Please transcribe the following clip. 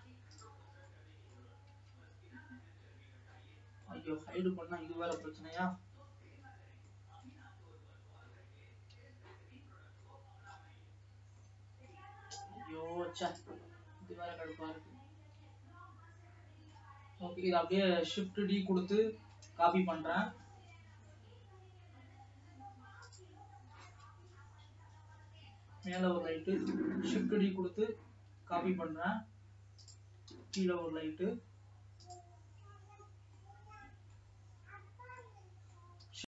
ஐயோ ஹைடு பண்ணா இது வேற பிரச்சனையா? ஐயோ இது வேற கடுப்பா இருக்கு. ஓகே இது அப்படியே ஷிஃப்ட் டி கொடுத்து காப்பி பண்றேன். மேல ஒரு லைட்டு ஷிஃப்ட் டி கொடுத்து காப்பி பண்றேன். கீழே ஒரு லைட்டு